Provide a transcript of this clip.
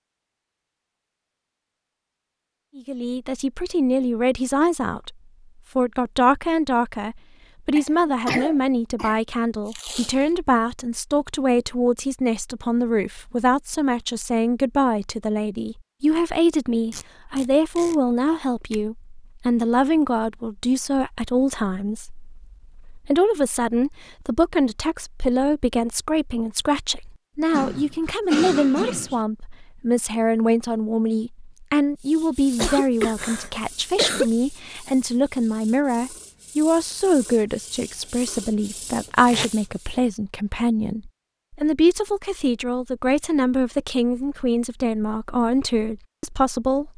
Eagerly that he pretty nearly read his eyes out, for it got darker and darker, but his mother had no money to buy a candle. He turned about and stalked away towards his nest upon the roof, without so much as saying goodbye to the lady. "You have aided me, I therefore will now help you, and the loving God will do so at all times." And all of a sudden, the book under Tuck's pillow began scraping and scratching. "Now you can come and live in my swamp," Miss Heron went on warmly, "and you will be very welcome to catch fish for me and to look in my mirror. You are so good as to express a belief that I should make a pleasant companion." In the beautiful cathedral, the greater number of the kings and queens of Denmark are interred. It is possible